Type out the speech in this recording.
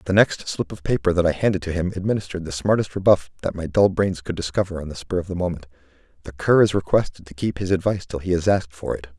The next slip of paper that I handed to him administered the smartest rebuff that my dull brains could discover on the spur of the moment. The cur is requested to keep his advice till he is asked for it.